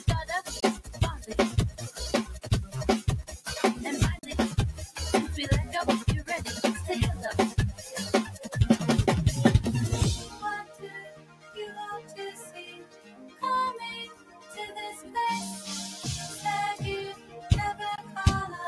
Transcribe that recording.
(no speech)